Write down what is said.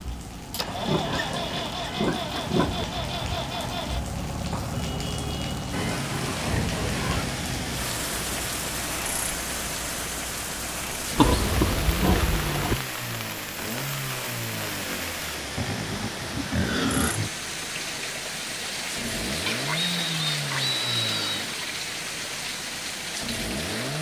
(no speech)